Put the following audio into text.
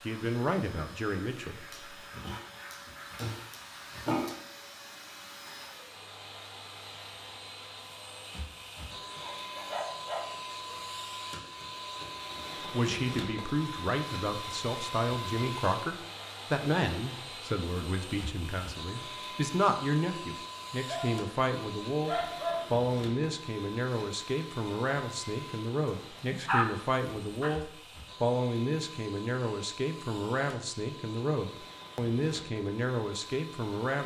He had been right about Jerry Mitchell. Was she to be proved right about the self-styled Jimmy Crocker? "That man," said Lord Wisbeach impassively, "is not your nephew." Next came a fight with a wolf. Following this came a narrow escape from a rattlesnake in the road. Next came a fight with a wolf. Following this came a narrow escape from a rattlesnake in the road. Following this came a narrow escape from a rattlesnake.